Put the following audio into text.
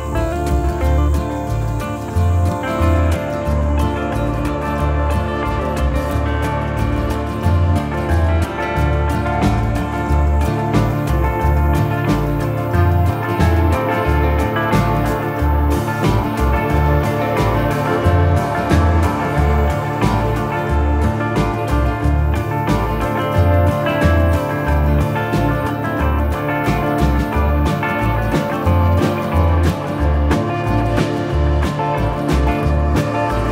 (no speech)